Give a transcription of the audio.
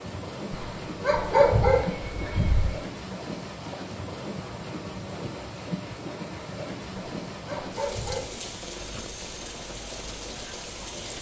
(no speech)